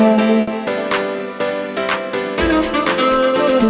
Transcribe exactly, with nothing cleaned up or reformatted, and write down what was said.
(no speech)